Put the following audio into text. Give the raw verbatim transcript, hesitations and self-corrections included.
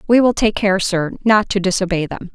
We will take care, sir, not to disobey them.